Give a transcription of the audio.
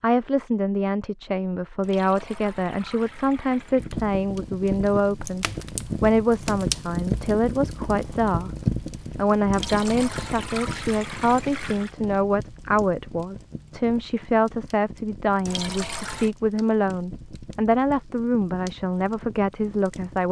I have listened in the antechamber for the hour together, and she would sometimes sit playing with the window open, when it was summertime, till it was quite dark, and when I have done in to shut it, she has hardly seemed to know what hour it was. To him she felt herself to be dying, and wished to speak with him alone, and then I left the room, but I shall never forget his look as I